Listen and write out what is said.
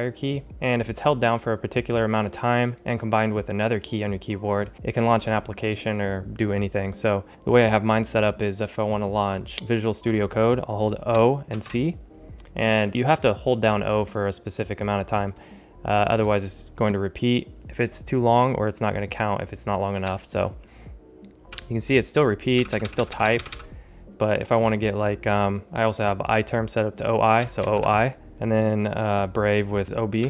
key, and if it's held down for a particular amount of time and combined with another key on your keyboard, it can launch an application or do anything. So the way I have mine set up is if I want to launch Visual Studio Code, I'll hold O and C, and you have to hold down O for a specific amount of time. Otherwise it's going to repeat if it's too long, or it's not going to count if it's not long enough. So you can see it still repeats. I can still type, but if I want to get like, I also have iTerm set up to OI, so OI, and then Brave with OB.